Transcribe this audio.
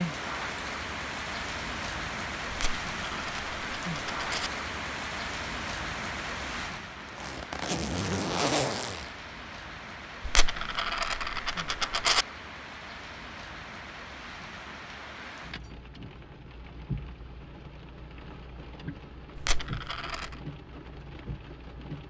(no speech)